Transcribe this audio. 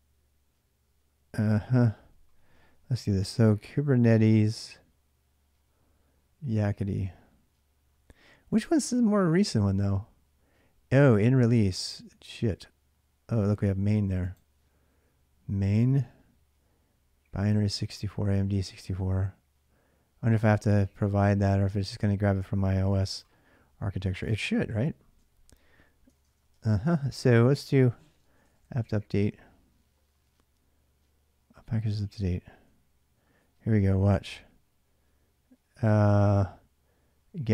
Let's do this. So Kubernetes Yakety. Which one's the more recent one though? Oh, in release. Shit. Oh, look, we have main there. Main. Binary 64, AMD 64. I wonder if I have to provide that or if it's just going to grab it from my OS architecture. It should, right? So let's do apt update. Package is up to date. Here we go. Watch.